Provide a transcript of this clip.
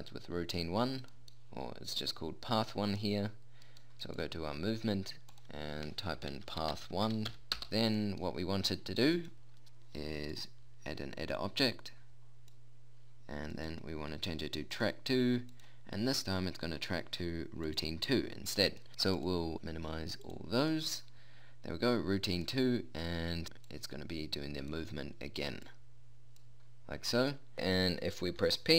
with routine 1, or it's just called path 1 here. So I'll go to our movement and type in path 1. Then what we wanted to do is add an edit object, and then we want to change it to track 2, and this time it's going to track to routine 2 instead. So we'll minimize all those. There we go, routine 2, and it's going to be doing the movement again, like so. And if we press P,